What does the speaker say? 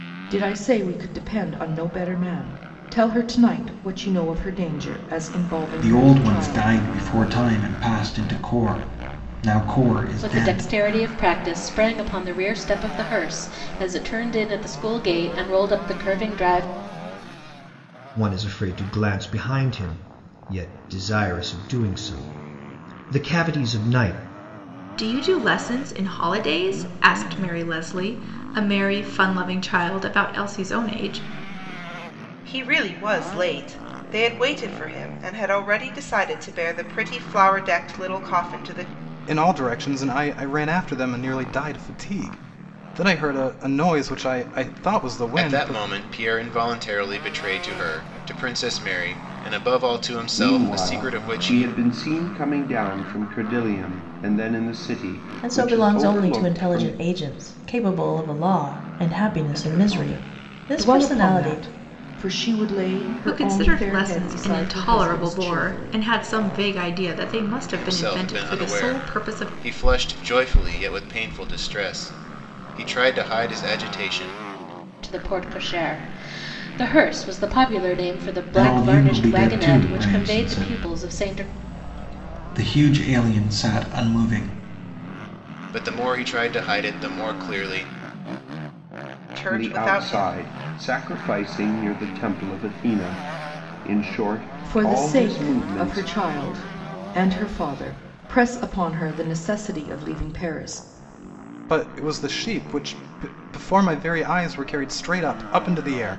Did I say we could depend on no better man? Tell her tonight what you know of her danger as involving the old ones died before time and passed into Kor. Now Kor is dead. With the dexterity of practice, sprang upon the rear step of the hearse as it turned in at the school gate and rolled up the curving drive. One is afraid to glance behind him, yet desirous of doing so. The cavities of night. Do you do lessons in holidays? Asked Mary Leslie, a merry, fun-loving child about Elsie's own age. He really was late. They had waited for him and had already decided to bear the pretty flower-decked little coffin to the... in all directions, and I ran after them and nearly died of fatigue. Then I heard a noise which I thought was the wind. At that moment, Pierre involuntarily betrayed to her, to Princess Mary, and above all to himself, a secret of which he had been seen coming down from Credilium, and then in the city. And so belongs only to intelligent agents, capable of a law, and happiness and misery. This personality... for she would lay her who considered lessons an intolerable bore, and had some vague idea that they must have been invented for the sole purpose of... He flushed joyfully, yet with painful distress. He tried to hide his agitation. To the porte cochere. The hearse was the popular name for the black varnished wagonette which conveyed the pupils of St. The huge alien sat unmoving. But the more he tried to hide it, the more clearly... Church the outside, sacrificing near the temple of Athena. In short, for the sake of her child and her father, press upon her the necessity of leaving Paris. But it was the sheep which, before my very eyes, were carried straight up into the air.